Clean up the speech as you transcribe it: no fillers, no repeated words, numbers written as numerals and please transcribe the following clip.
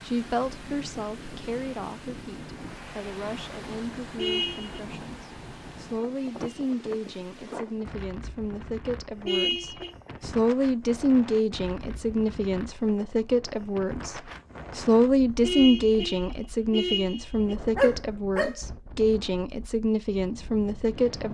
She felt herself carried off her feet by the rush of imperfect impressions, slowly disengaging its significance from the thicket of words. Slowly disengaging its significance from the thicket of words. Slowly disengaging its significance from the thicket of words. Gauging its significance from the thicket of